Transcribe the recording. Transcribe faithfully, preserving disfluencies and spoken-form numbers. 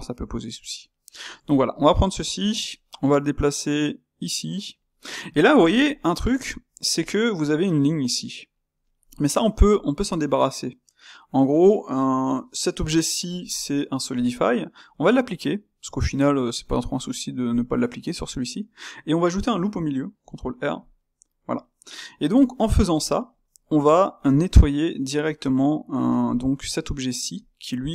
ça peut poser souci. Donc voilà, on va prendre ceci, on va le déplacer ici, et là vous voyez un truc, c'est que vous avez une ligne ici. Mais ça on peut on peut s'en débarrasser. En gros, un, cet objet-ci c'est un Solidify, on va l'appliquer, parce qu'au final c'est pas trop un souci de ne pas l'appliquer sur celui-ci, et on va ajouter un loop au milieu, contrôle R, voilà. Et donc en faisant ça, on va nettoyer directement un, donc cet objet-ci, qui lui